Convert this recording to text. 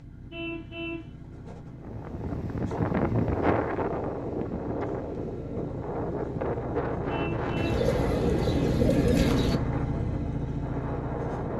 (no speech)